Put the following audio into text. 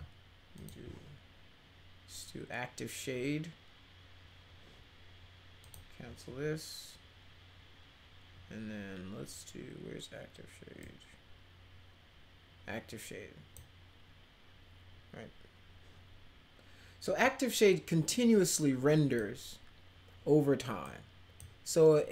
Let's do active shade. Cancel this. And then let's do, where's active shade? Active shade. Right. So active shade continuously renders over time. So